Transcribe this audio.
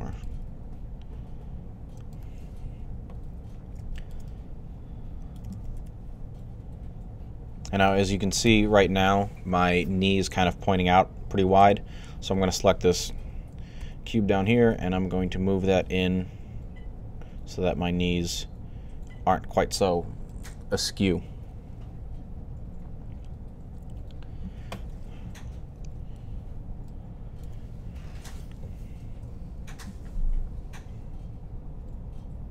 And now, as you can see right now, my knee is kind of pointing out pretty wide. So I'm going to select this cube down here, and I'm going to move that in so that my knees aren't quite so askew.